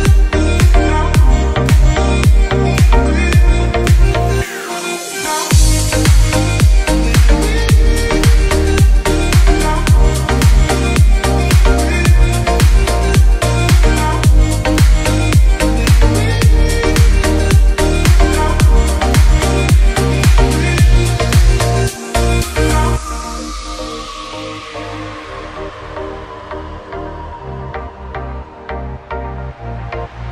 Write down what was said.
(no speech)